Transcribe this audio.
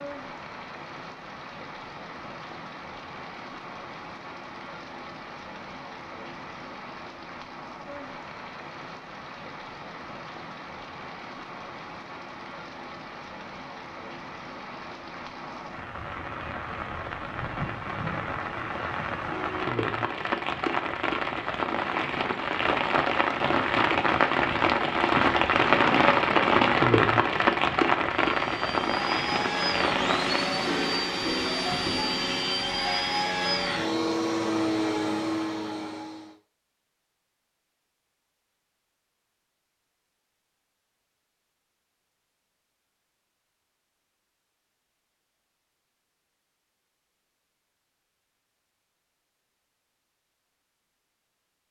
(no speech)